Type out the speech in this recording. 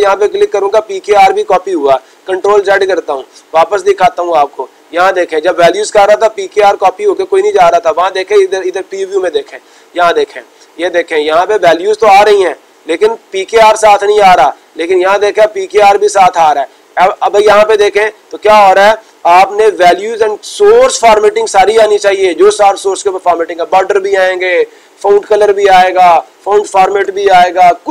यहाँ पे क्लिक करूंगा, PKR भी कॉपी हुआ, कंट्रोल Z करता हूँ, वापस दिखाता हूँ आपको। यहाँ देखें जब वैल्यूज का रहा था PKR कॉपी होकर कोई नहीं जा रहा था, वहां देखें इधर प्रीव्यू में देखें, यहाँ देखें, ये देखें यहाँ पे वैल्यूज तो आ रही हैं लेकिन PKR साथ नहीं आ रहा, लेकिन यहाँ देखें PKR भी साथ आ रहा है। अब यहाँ पे देखें तो क्या हो रहा है, आपने वैल्यूज एंड सोर्स फॉर्मेटिंग सारी आनी चाहिए, जो सोर्स के ऊपर फॉर्मेटिंग है, बॉर्डर भी आएंगे, फ़ॉन्ट कलर भी आएगा, फ़ॉन्ट फॉर्मेट भी आएगा,